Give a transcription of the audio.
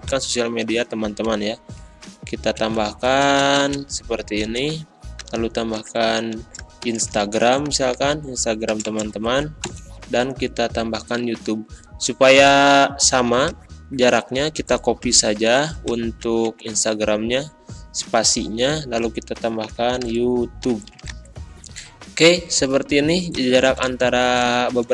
sosial media teman-teman ya. Kita tambahkan seperti ini, lalu tambahkan Instagram, misalkan Instagram teman-teman, dan kita tambahkan YouTube. Supaya sama jaraknya, kita copy saja untuk Instagramnya, spasinya, lalu kita tambahkan YouTube. Oke, seperti ini jarak antara beberapa